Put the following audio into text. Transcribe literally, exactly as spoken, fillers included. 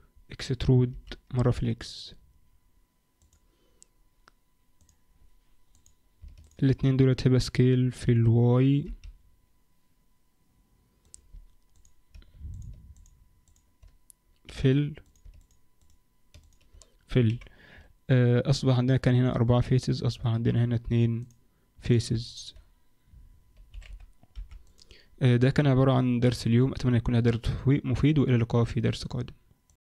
اكسترود مرة فليكس. الاتنين دول هيبقى سكيل في الواي فيل فيل آه اصبح عندنا كان هنا اربعة فيسز، اصبح عندنا هنا اتنين فيسز. آه ده كان عبارة عن درس اليوم، اتمنى يكون هذا درس مفيد، والى اللقاء في درس قادم.